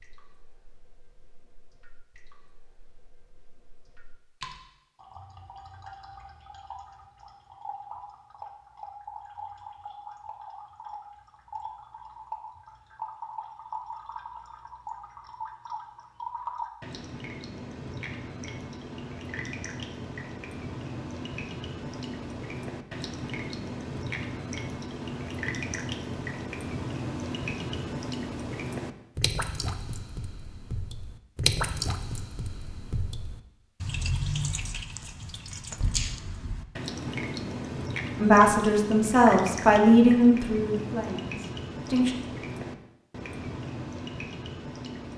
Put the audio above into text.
Ambassadors themselves by leading them through the flames.